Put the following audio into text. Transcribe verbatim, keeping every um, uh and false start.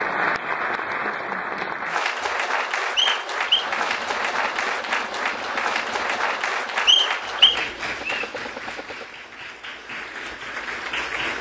(no speech)